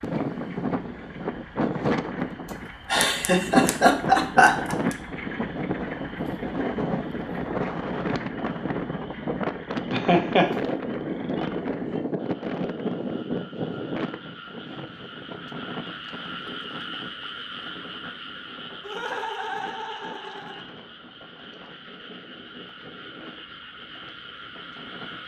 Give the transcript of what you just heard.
(no speech)